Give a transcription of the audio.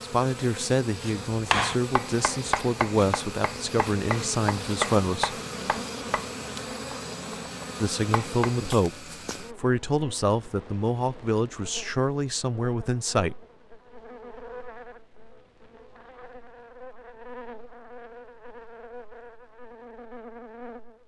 Spotted Deer said that he had gone a considerable distance toward the west without discovering any sign of his foes. The signal filled him with hope, for he told himself that the Mohawk village was surely somewhere within sight.